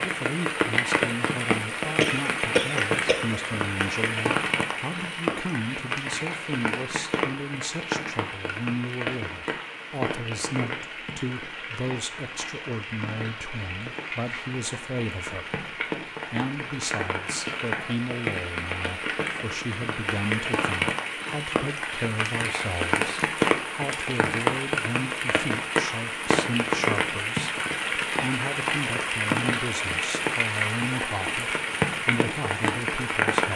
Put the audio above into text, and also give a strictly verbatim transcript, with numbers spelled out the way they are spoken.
Okay, next thing that I would like to ask Mister Angelo, how did you come to be so friendless and in such trouble when you were little? Author's note to those extraordinary twin, but he was afraid of her. And besides, there came a lull now, for she had begun to think how to take care of ourselves, how to avoid and defeat sharps and sharpers, and how to conduct our own business for our own profit and without other people's help.